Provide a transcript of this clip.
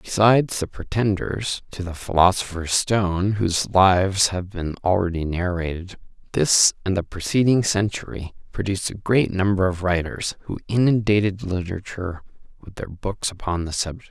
Besides the pretenders to the Philosopher's Stone, whose lives have been already narrated, this and the preceding century produced a great number of writers who inundated literature with their books upon the subject.